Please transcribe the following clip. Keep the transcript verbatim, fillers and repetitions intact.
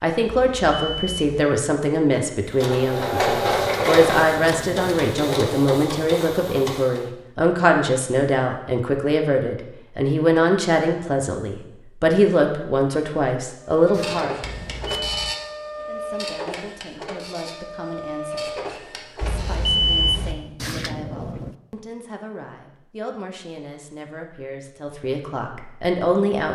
I think Lord Chelford perceived there was something amiss between the young people, for his eye rested on Rachel with a momentary look of inquiry, unconscious, no doubt, and quickly averted, and he went on chatting pleasantly. But he looked, once or twice, a little hard. And some damnable taint would like the common ancestors, the spice of the insane and the diabolical. Have arrived. The old Marchioness never appears till three o'clock, and only out